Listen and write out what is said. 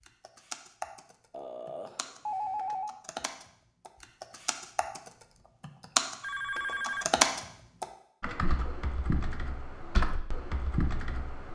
(no speech)